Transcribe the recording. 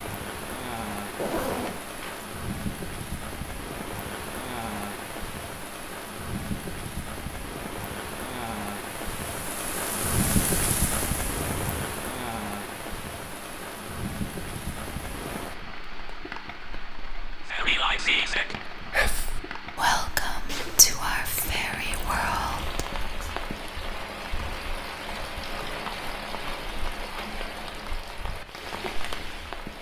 Welcome to our fairy world.